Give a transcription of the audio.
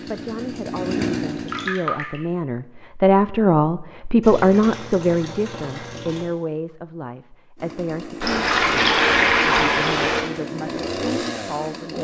But Johnny had already begun to feel at the manor that after all, people are not so very different in their ways of life as they are supposed to be. People who receive as much as 20 calls a day